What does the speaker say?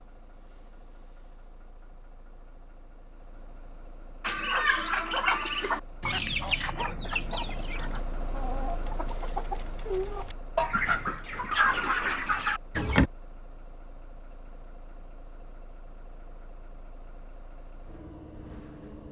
(no speech)